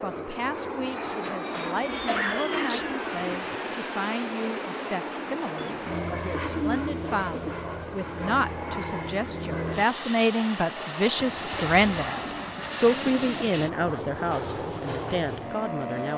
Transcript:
For the past week, it has delighted me more than I can say to find you a facsimile of your splendid father, with not to suggest your fascinating but vicious granddad. Go freely in and out of their house. Understand, Godmother now